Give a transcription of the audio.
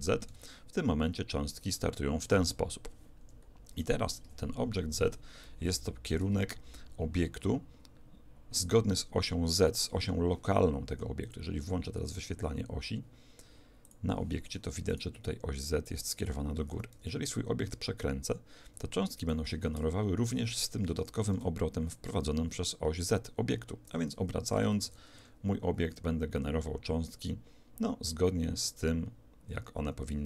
z. W tym momencie cząstki startują w ten sposób. I teraz ten obiekt z jest to kierunek obiektu zgodny z osią z, z osią lokalną tego obiektu. Jeżeli włączę teraz wyświetlanie osi na obiekcie, to widać, że tutaj oś z jest skierowana do góry. Jeżeli swój obiekt przekręcę, to cząstki będą się generowały również z tym dodatkowym obrotem wprowadzonym przez oś z obiektu. A więc obracając mój obiekt będę generował cząstki zgodnie z tym, jak one powinny